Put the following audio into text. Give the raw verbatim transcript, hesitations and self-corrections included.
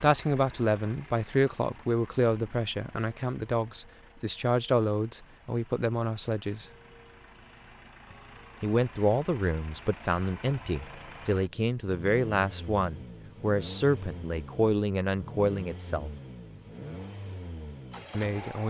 Starting about eleven, by three o'clock we were clear of the pressure, and I camped the dogs, discharged our loads, and we put them on our sledges. He went through all the rooms, but found them empty, till he came to the very last one, where a serpent lay coiling and uncoiling itself. Made, and